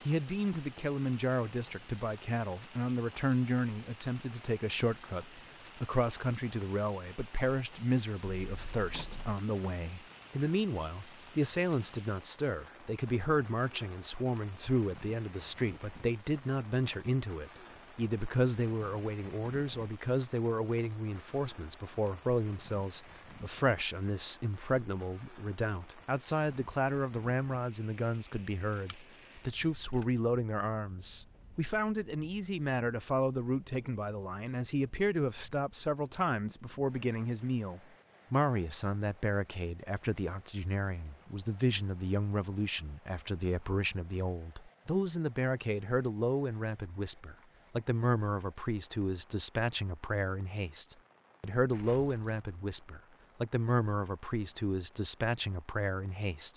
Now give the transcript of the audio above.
He had been to the Kilimanjaro district to buy cattle, and on the return journey attempted to take a shortcut across country to the railway, but perished miserably of thirst on the way. In the meanwhile, the assailants did not stir. They could be heard marching and swarming through at the end of the street, but they did not venture into it, either because they were awaiting orders or because they were awaiting reinforcements before hurling themselves afresh on this impregnable redoubt. Outside, the clatter of the ramrods and the guns could be heard. The troops were reloading their arms. We found it an easy matter to follow the route taken by the lion, as he appeared to have stopped several times before beginning his meal. Marius on that barricade after the octogenarian was the vision of the young revolution after the apparition of the old. Those in the barricade heard a low and rapid whisper, like the murmur of a priest who is dispatching a prayer in haste. It heard a low and rapid whisper, like the murmur of a priest who is dispatching a prayer in haste.